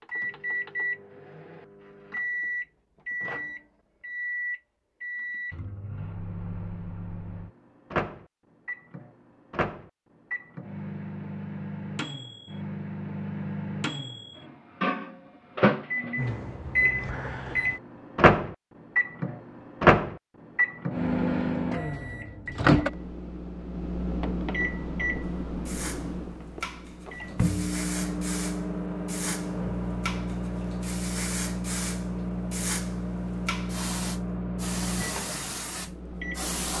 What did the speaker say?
(no speech)